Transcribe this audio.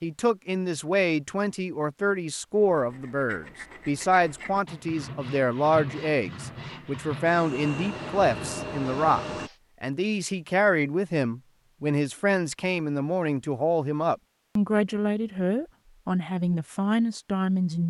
He took in this way 20 or 30 score of the birds, besides quantities of their large eggs, which were found in deep clefts in the rock. And these he carried with him when his friends came in the morning to haul him up. Congratulated her on having the finest diamonds in